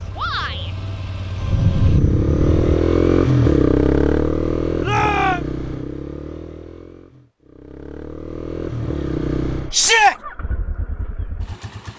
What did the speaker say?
Why? Shit!